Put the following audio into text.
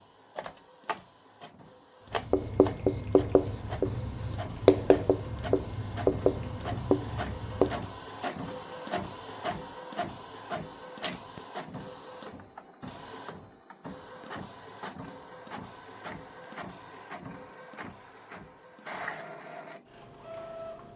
(no speech)